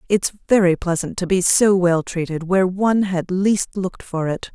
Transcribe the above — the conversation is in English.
It's very pleasant to be so well treated where one had least looked for it.